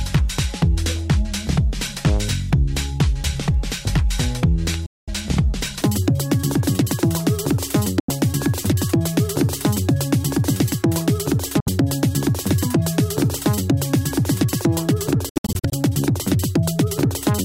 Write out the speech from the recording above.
(no speech)